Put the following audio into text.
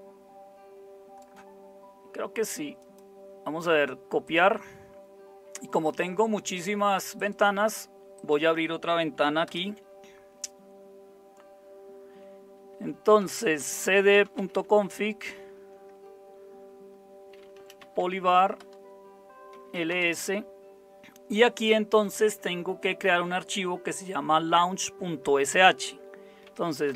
Creo que sí. Vamos a ver, copiar. Y como tengo muchísimas ventanas, voy a abrir otra ventana aquí. Entonces cd.config polyvar ls, y aquí entonces tengo que crear un archivo que se llama launch.sh. Entonces